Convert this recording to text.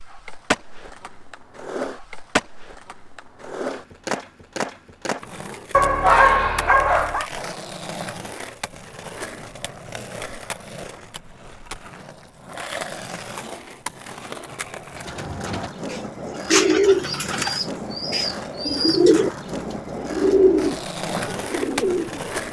(no speech)